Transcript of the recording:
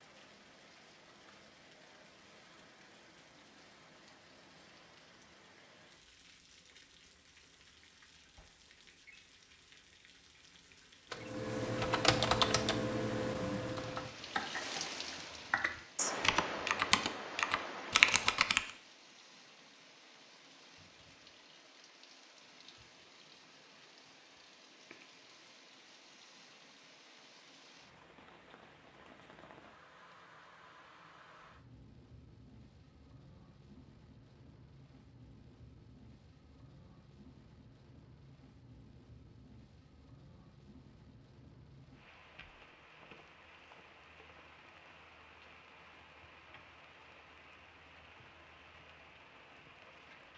(no speech)